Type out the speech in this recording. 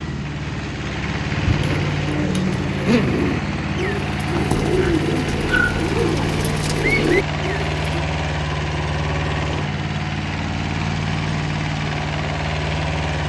(no speech)